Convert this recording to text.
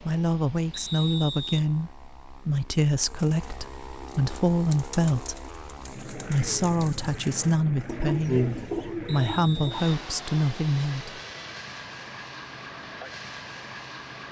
My love awakes no love again. My tears collect and fall unfelt. My sorrow touches none with pain. My humble hopes to nothing melt.